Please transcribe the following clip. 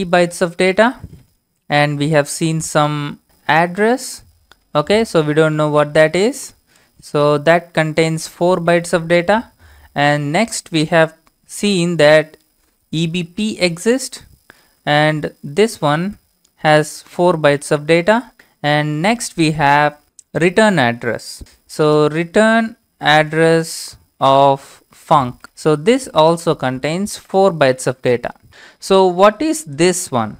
bytes of data, and we have seen some address. Okay, so we don't know what that is, so that contains 4 bytes of data. And next we have seen that EBP exists, and this one has 4 bytes of data. And next we have return address. So return address of func, so this also contains 4 bytes of data. So what is this one?